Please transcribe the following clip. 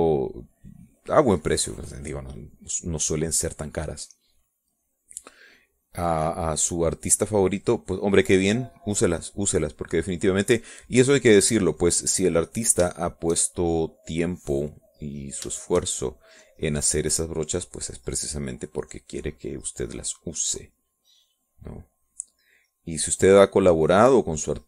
a buen precio, digo, no suelen ser tan caras. A su artista favorito, pues hombre, qué bien, úselas, porque definitivamente, y eso hay que decirlo, pues si el artista ha puesto tiempo y su esfuerzo en hacer esas brochas, pues es precisamente porque quiere que usted las use, ¿no? Y si usted ha colaborado con su